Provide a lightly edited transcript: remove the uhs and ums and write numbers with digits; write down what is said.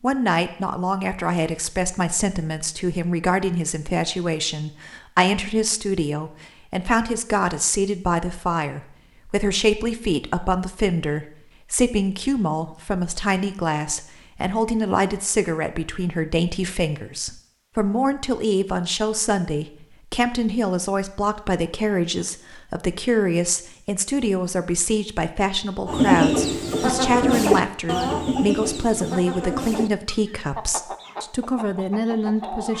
One night, not long after I had expressed my sentiments to him regarding his infatuation, I entered his studio and found his goddess seated by the fire, with her shapely feet up on the fender, sipping Kümmel from a tiny glass and holding a lighted cigarette between her dainty fingers. From morn till eve on show Sunday, Campden Hill is always blocked by the carriages of the curious, and studios are besieged by fashionable crowds whose chatter and laughter mingles pleasantly with the clinking of teacups. To cover the Netherlands position